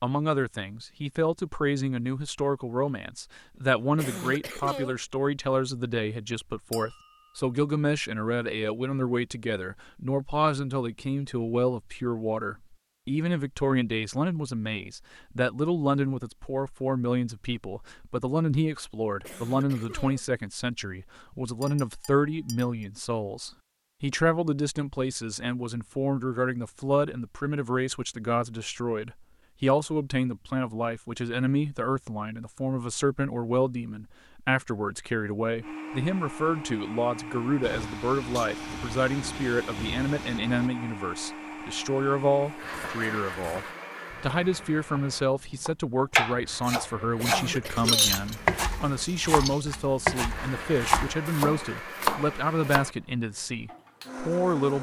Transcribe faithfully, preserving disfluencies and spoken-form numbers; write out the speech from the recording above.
Among other things, he fell to praising a new historical romance that one of the great popular storytellers of the day had just put forth. So Gilgamesh and Arad Ea went on their way together, nor paused until they came to a well of pure water. Even in Victorian days, London was a maze, that little London with its poor four millions of people, but the London he explored, the London of the twenty-second century, was a London of thirty million souls. He traveled to distant places and was informed regarding the flood and the primitive race which the gods destroyed. He also obtained the plant of life, which his enemy, the Earthline, in the form of a serpent or well demon, afterwards carried away. The hymn referred to lauds Garuda as the bird of life, the presiding spirit of the animate and inanimate universe, destroyer of all, creator of all. To hide his fear from himself, he set to work to write sonnets for her when she should come again. On the seashore, Moses fell asleep, and the fish, which had been roasted, leapt out of the basket into the sea. Poor little